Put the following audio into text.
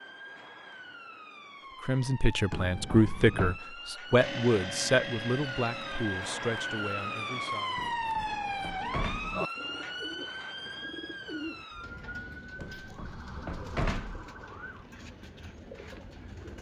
Crimson pitcher plants grew thicker, wet woods set with little black pools stretched away on every side.